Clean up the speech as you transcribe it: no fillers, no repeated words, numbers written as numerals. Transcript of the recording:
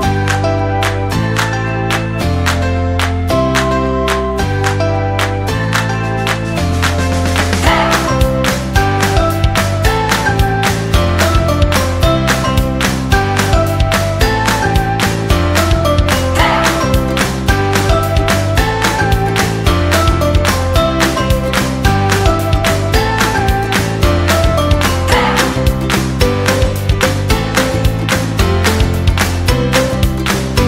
(no speech)